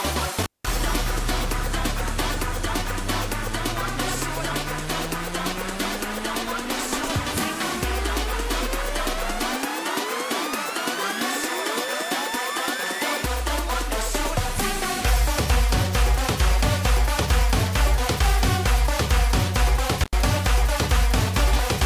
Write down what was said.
(no speech)